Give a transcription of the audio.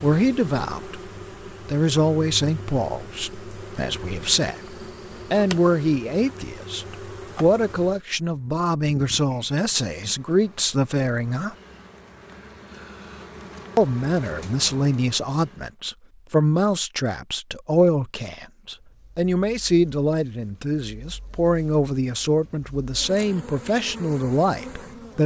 Where he devout, there is always St. Paul's, as we have said. And were he atheist, what a collection of Bob Ingersoll's essays greets the faring eye! All manner of miscellaneous oddments, from mouse traps to oil cans, and you may see delighted enthusiasts poring over the assortment with the same professional delight that